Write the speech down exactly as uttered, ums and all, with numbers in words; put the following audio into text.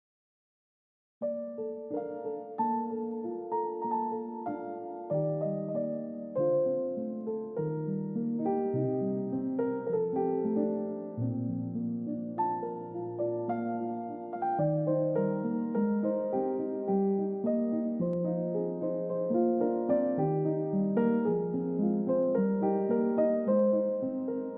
(no speech)